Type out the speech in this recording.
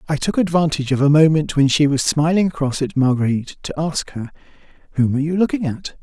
I took advantage of a moment when she was smiling across at Marguerite to ask her, "Whom are you looking at?"